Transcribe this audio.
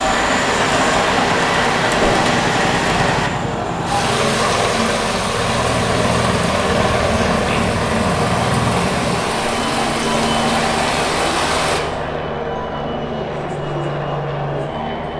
(no speech)